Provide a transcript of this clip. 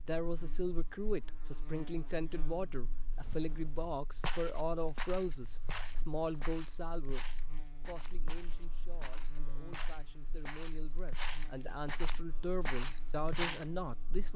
There was a silver cruet for sprinkling scented water, a filigree box for odor of roses, a small gold salver, costly ancient shawl, and the old-fashioned ceremonial dress, and the ancestral turban, garters, and knot. These